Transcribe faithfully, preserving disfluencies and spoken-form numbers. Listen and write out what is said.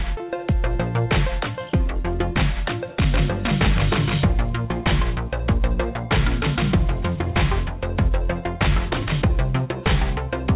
(no speech)